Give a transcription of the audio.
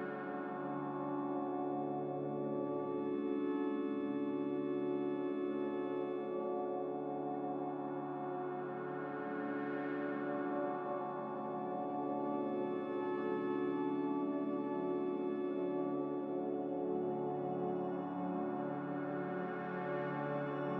(no speech)